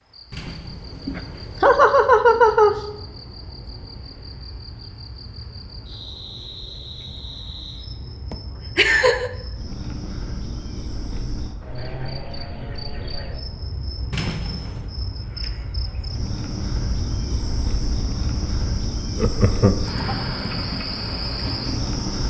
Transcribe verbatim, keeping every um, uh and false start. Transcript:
(no speech)